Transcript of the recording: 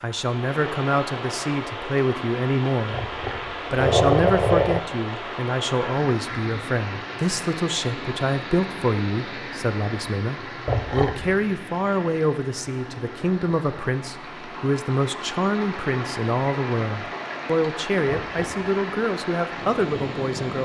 I shall never come out of the sea to play with you any more, but I shall never forget you, and I shall always be your friend. This little ship which I have built for you, said Labismena, will carry you far away over the sea to the kingdom of a prince who is the most charming prince in all the world. Royal chariot, I see little girls who have other little boys and girls